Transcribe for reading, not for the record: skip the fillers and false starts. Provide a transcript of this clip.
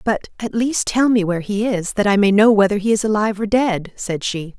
"But at least tell me where he is, that I may know whether he is alive or dead," said she.